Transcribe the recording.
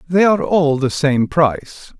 They are all the same price.